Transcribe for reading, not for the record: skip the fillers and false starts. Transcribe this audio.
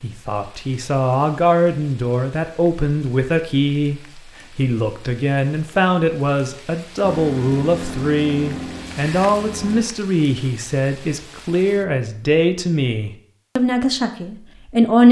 He thought he saw a garden door that opened with a key. He looked again and found it was a double rule of 3. And all its mystery, he said, is clear as day to me. Of Nagasaki, in honor